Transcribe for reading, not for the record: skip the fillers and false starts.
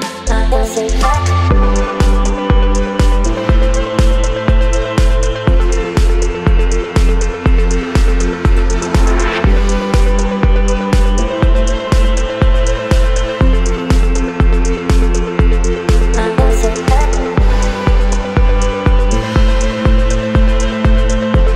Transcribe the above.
(no speech)